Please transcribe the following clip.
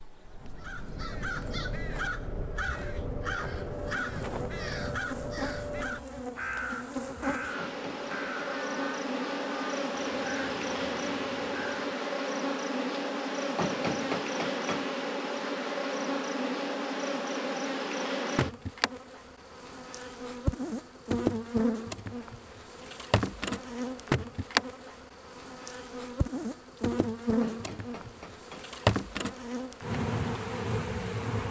(no speech)